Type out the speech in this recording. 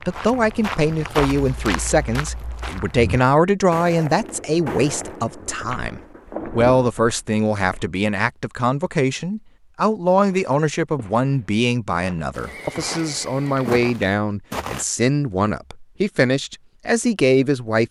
But though I can paint it for you in 3 seconds, it would take an hour to dry, and that's a waste of time. Well, the first thing will have to be an act of convocation, outlawing the ownership of one being by another. Offices on my way down and send one up, he finished, as he gave his wife